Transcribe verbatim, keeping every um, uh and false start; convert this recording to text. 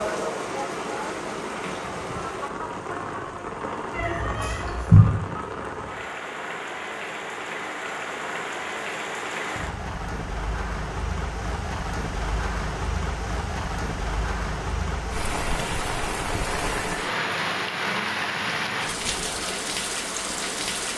(no speech)